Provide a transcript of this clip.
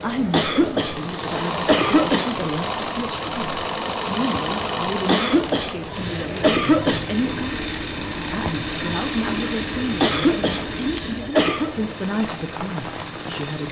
I must say, Judy, that I have discovered that the less is so much harder. I would never escape from the way. And you guys, and without my understanding, never had any interview since the night of the crime. She had a